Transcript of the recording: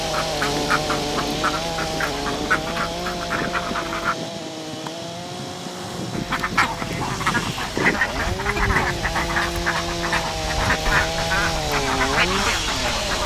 (no speech)